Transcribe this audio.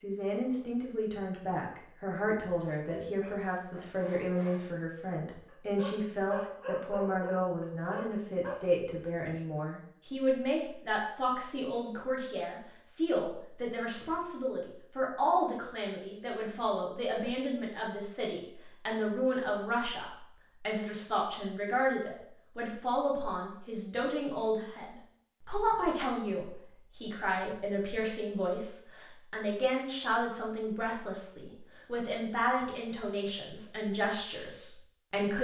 Suzanne instinctively turned back. Her heart told her that here perhaps was further ill news for her friend, and she felt that poor Margot was not in a fit state to bear any more. He would make that foxy old courtier feel that the responsibility for all the calamities that would follow the abandonment of the city and the ruin of Russia, as Rostopchín regarded it, would fall upon his doting old head. "Pull up, I tell you!" he cried in a piercing voice, and again shouted something breathlessly, with emphatic intonations and gestures, and could